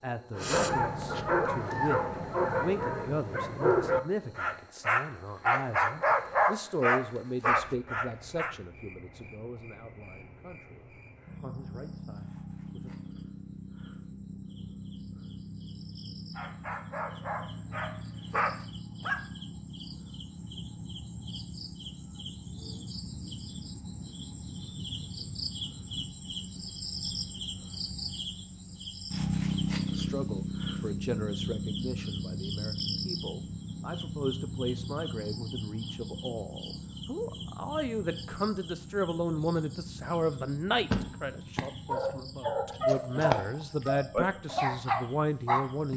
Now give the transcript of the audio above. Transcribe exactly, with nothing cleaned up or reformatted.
at the reference to wink. Now, wink at the others is not significant, like it's silent or not rising. This story is what made me speak of that section a few minutes ago as an outlying country. On his right side, with a struggle for a generous recognition by the American people, I propose to place my grave within reach of all. "Who are you that come to disturb a lone woman at this hour of the night?" cried a sharp voice from above. What matters the bad practices of the wine dealer, one